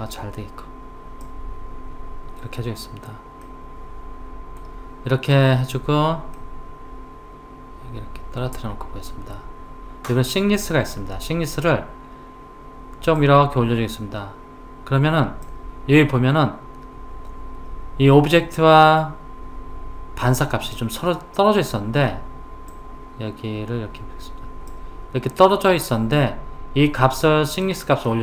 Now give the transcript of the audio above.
잘 되게끔 이렇게 해주겠습니다. 이렇게 해주고 이렇게 떨어뜨려 놓고 보겠습니다. 이번 싱리스가 있습니다. 싱리스를 좀 이렇게 올려주겠습니다. 그러면은 여기 보면은 이 오브젝트와 반사값이 좀 서로 떨어져 있었는데 여기를 이렇게 보겠습니다. 이렇게 떨어져 있었는데 이 값을 싱리스 값을